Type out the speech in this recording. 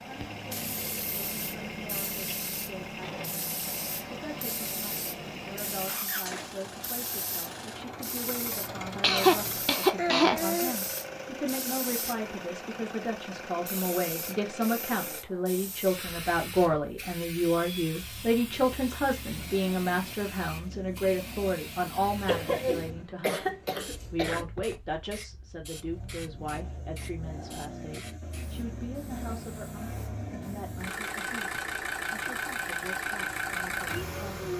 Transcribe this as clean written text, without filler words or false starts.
He could make no reply to this because the Duchess called him away to give some account to Lady Chiltern about Goarly and the URU, Lady Chiltern's husband being a master of hounds and a great authority on all matters relating to hunting. "We won't wait, Duchess," said the Duke to his wife at 3 minutes past 8. She would be in the house of her uncle, and that uncle the Duke. I should think of this fact.